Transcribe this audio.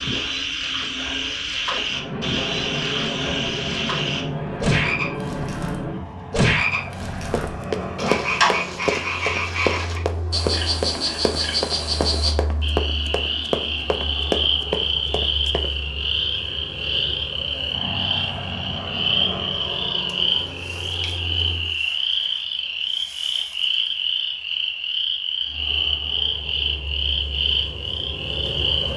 (no speech)